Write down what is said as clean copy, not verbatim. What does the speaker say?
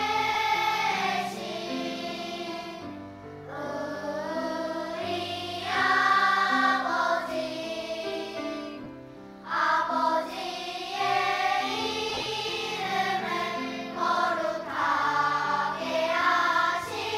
(no speech)